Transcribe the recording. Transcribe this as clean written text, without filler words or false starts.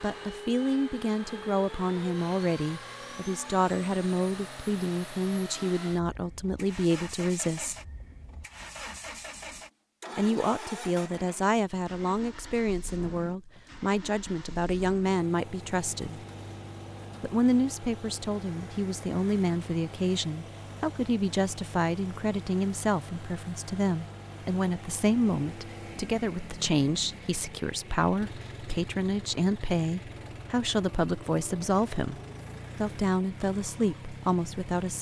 but a feeling began to grow upon him already that his daughter had a mode of pleading with him which he would not ultimately be able to resist. And you ought to feel that as I have had a long experience in the world, my judgment about a young man might be trusted. But when the newspapers told him that he was the only man for the occasion, how could he be justified in crediting himself in preference to them? And when at the same moment, together with the change, he secures power, patronage, and pay, how shall the public voice absolve him? He fell down and fell asleep, almost without a